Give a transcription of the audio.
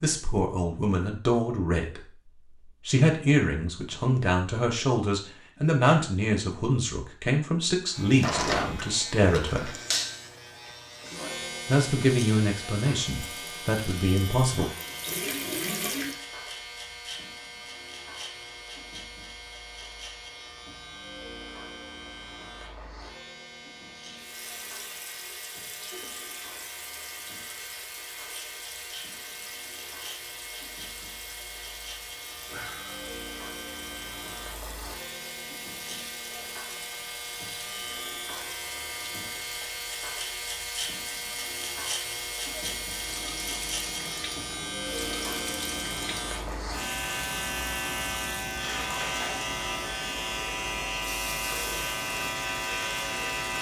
This poor old woman adored red. She had earrings which hung down to her shoulders, and the mountaineers of Hunsrück came from 6 leagues round to stare at her. As for giving you an explanation, that would be impossible.